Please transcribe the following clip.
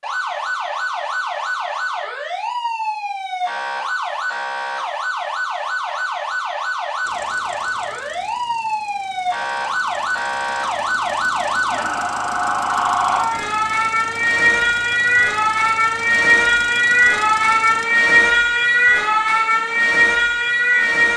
(no speech)